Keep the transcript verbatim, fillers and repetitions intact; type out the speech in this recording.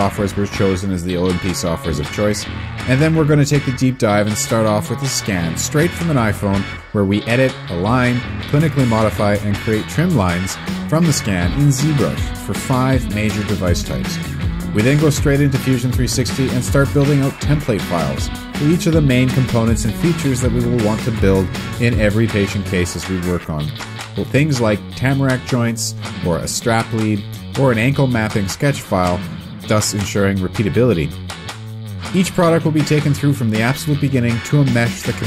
softwares were chosen as the O M P softwares of choice, and then we're going to take the deep dive and start off with a scan straight from an iPhone where we edit, align, clinically modify, and create trim lines from the scan in ZBrush for five major device types. We then go straight into Fusion three sixty and start building out template files for each of the main components and features that we will want to build in every patient case as we work on well, things like tamarack joints, or a strap lead, or an ankle mapping sketch file, thus ensuring repeatability. Each product will be taken through from the absolute beginning to a mesh that can